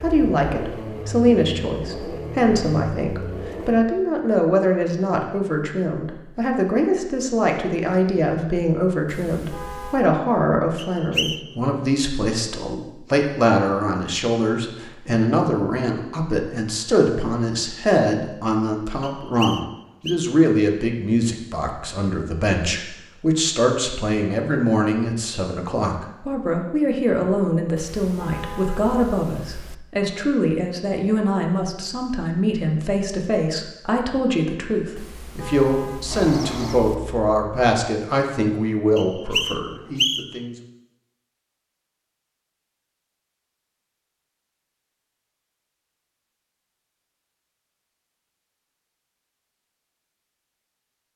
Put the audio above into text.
How do you like it? Selena's choice. Handsome, I think, but I do not know whether it is not over-trimmed. I have the greatest dislike to the idea of being over-trimmed. Quite a horror of flannery. One of these placed a light ladder on his shoulders, and another ran up it and stood upon his head on the top rung. It is really a big music box under the bench, which starts playing every morning at 7 o'clock. Barbara, we are here alone in the still night, with God above us. As truly as that you and I must sometime meet him face to face, I told you the truth. If you'll send to the boat for our basket, I think we will prefer eat the things.